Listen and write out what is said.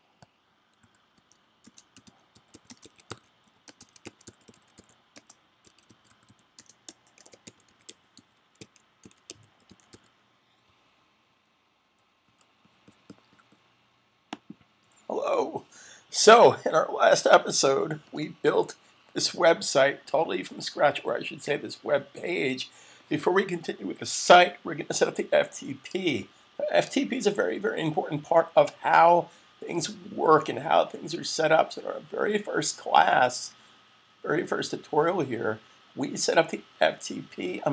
Hello. So, in our last episode, we built this website totally from scratch, or I should say this web page. Before we continue with the site, we're going to set up the FTP. The FTP is a very, very important part of how things work and how things are set up. So in our very first class, very first tutorial here, we set up the FTP.